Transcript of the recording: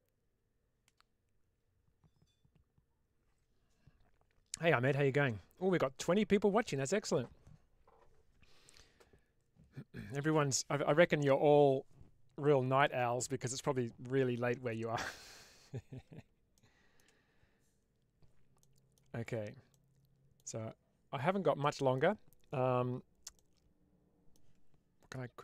Hey Ahmed, how you going? Oh, we got 20 people watching. That's excellent. Everyone's, I reckon you're all real night owls because it's probably really late where you are. Okay. So I haven't got much longer. Can I